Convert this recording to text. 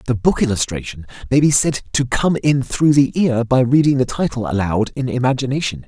The book illustration may be said to come in through the ear by reading the title aloud in imagination.